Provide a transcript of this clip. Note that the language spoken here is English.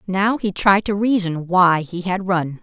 Now he tried to reason why he had run.